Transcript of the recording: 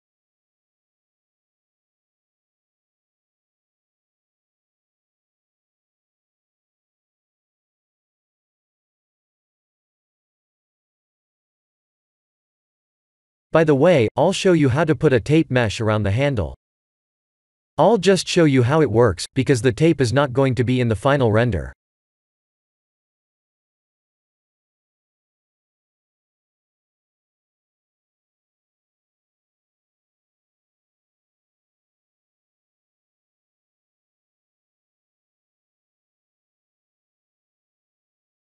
By the way, I'll show you how to put a tape mesh around the handle. I'll just show you how it works, because the tape is not going to be in the final render.